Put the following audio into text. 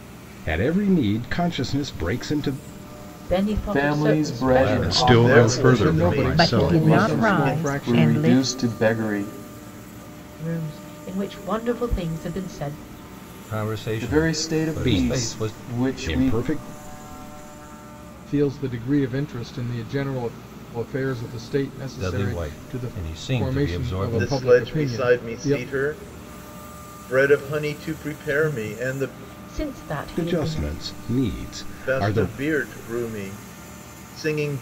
At every need, consciousness breaks into families bred and still no further from myself. But he did not rise and reduced to beggary. Rooms in which wonderful things have been said. Conversation. The very state of peace was which imperfect. Feels the degree of interest in the general affairs of the state necessary to the formation of a public opinion. Beside me, seat her. Bread of honey to prepare me, and the since that adjustments, needs, are the beer to brew me, singing